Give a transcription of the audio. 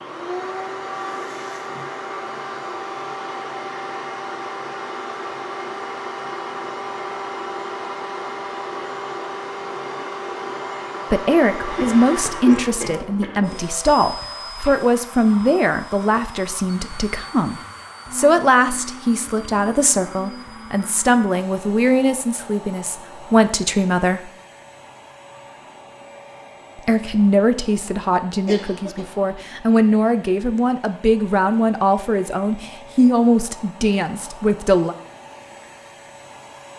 But Eric was most interested in the empty stall, for it was from there the laughter seemed to come. So at last he slipped out of the circle, and stumbling with weariness and sleepiness, went to Tree Mother. Eric had never tasted hot ginger cookies before, and when Nora gave him one, a big round one all for his own, he almost danced with delight.